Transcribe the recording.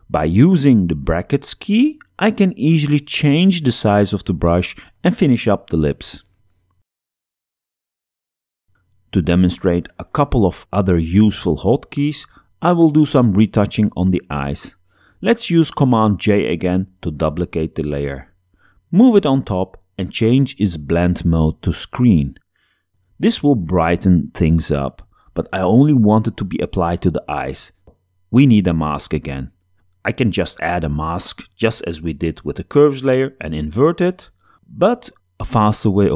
By using the brackets key, I can easily change the size of the brush and finish up the lips. To demonstrate a couple of other useful hotkeys, I will do some retouching on the eyes. Let's use Command J again to duplicate the layer. Move it on top and change its blend mode to screen. This will brighten things up, but I only want it to be applied to the eyes. We need a mask again. I can just add a mask just as we did with the curves layer and invert it, but a faster way